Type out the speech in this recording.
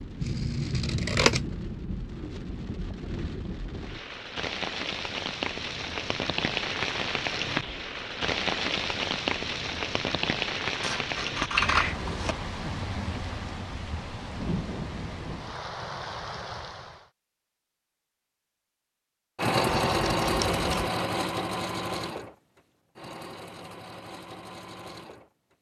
(no speech)